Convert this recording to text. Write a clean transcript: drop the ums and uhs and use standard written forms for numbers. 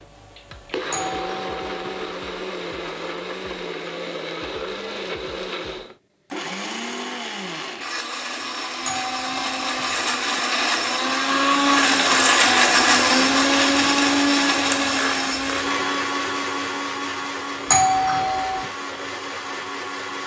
(no speech)